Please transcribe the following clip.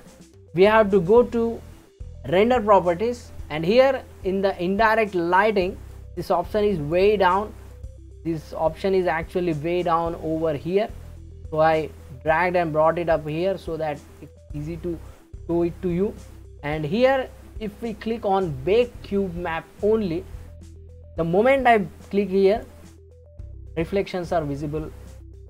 we have to go to render properties, and here in the indirect lighting, this option is way down. This option is actually way down over here, so I dragged and brought it up here so that it's easy to show it to you. And here if we click on bake cube map only, the moment I click here, reflections are visible